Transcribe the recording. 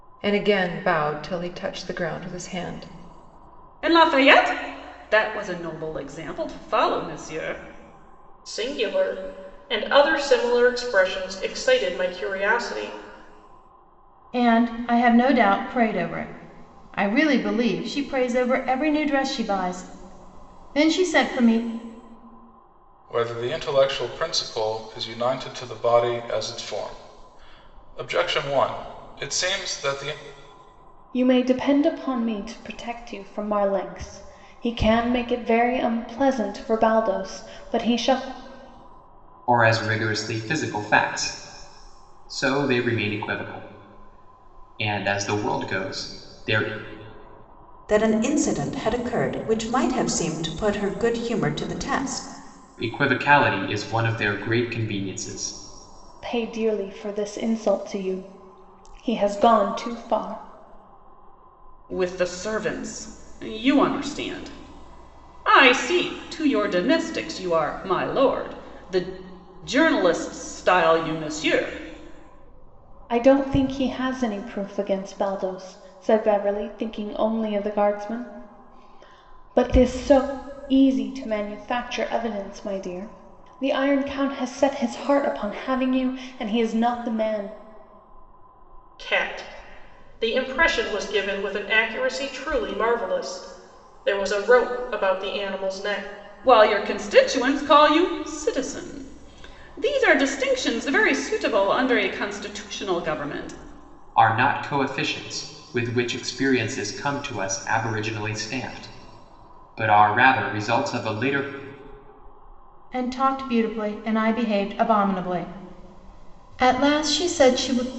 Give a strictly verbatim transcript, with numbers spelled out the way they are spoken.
and again bowed till he touched the ground with his hand. "And Lafayette? That was a noble example to follow, monsieur." "Singular," and other similar expressions excited my curiosity. "And I have no doubt prayed over it. I really believe she prays over every new dress she buys. Then she sent for me." Whether the intellectual principle is united to the body as its form. Objection one. It seems that the... "You may depend upon me to protect you from Marlanx. He can make it very unpleasant for Baldos, but he shall..." Or as rigorously physical facts. So they remain equivocal. And as the world goes, there... That an incident had occurred which might have seemed to put her good humor to the test. Equivocality is one of their great conveniences. "Pay dearly for this insult to you. He has gone too far." "With the servants, you understand. I see, to your domestics you are my lord. The journalists style you monsieur." "I don't think he has any proof against Baldos," said Beverly, thinking only of the guardsman. "But 'tis so easy to manufacture evidence, my dear. The Iron Count has set his heart upon having you, and he is not the man." Cat. The impression was given with an accuracy truly marvelous. There was a rope about the animal's neck. "While your constituents call you citizen. These are distinctions very suitable under a constitutional government." Are not coefficients with which experiences come to us aboriginally stamped, but are rather results of a later... And talked beautifully, and I behaved abominably. At last she said she would